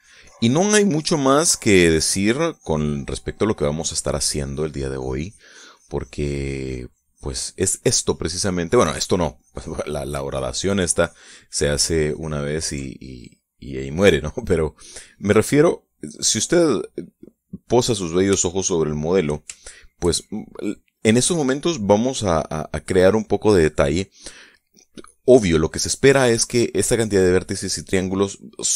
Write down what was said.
Y no hay mucho más que decir con respecto a lo que vamos a estar haciendo el día de hoy, porque pues es esto precisamente, bueno, esto no, la horadación esta se hace una vez y ahí muere, ¿no? Pero me refiero, si usted posa sus bellos ojos sobre el modelo, pues en estos momentos vamos a crear un poco de detalle. Obvio, lo que se espera es que esta cantidad de vértices y triángulos